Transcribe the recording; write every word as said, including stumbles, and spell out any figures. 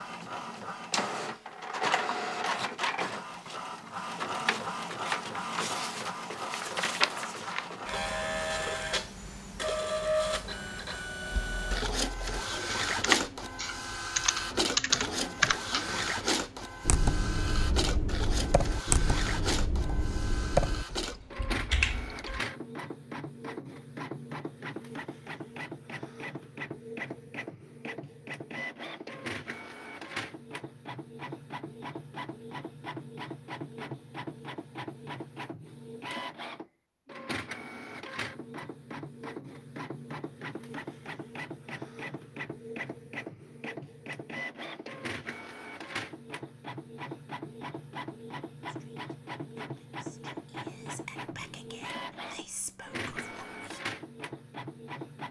(no speech)